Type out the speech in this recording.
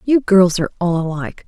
You girls are all alike.